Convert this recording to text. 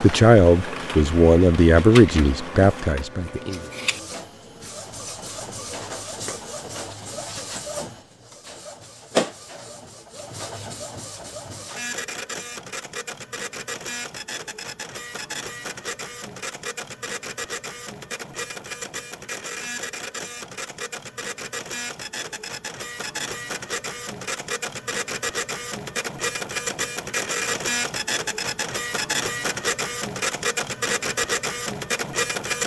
The child was one of the Aborigines baptized by the English.